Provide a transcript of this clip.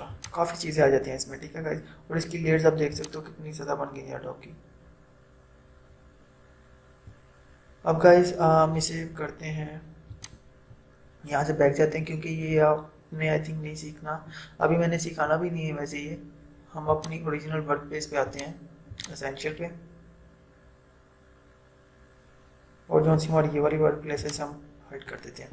काफ़ी चीज़ें आ जाती हैं इसमें, ठीक है गाइस। और इसकी लेयर्स आप देख सकते हो कितनी ज़्यादा बन गई है एडोब की। अब गाइस हम इसे करते हैं, यहाँ से बैक जाते हैं क्योंकि ये आपने आई थिंक नहीं सीखना, अभी मैंने सिखाना भी नहीं है वैसे ये। हम अपनी ओरिजिनल वर्कस्पेस पे आते हैं, एसेंशियल पे, और जो सी हमारी ये वाली वर्क प्लेस है हम हाइड कर देते हैं।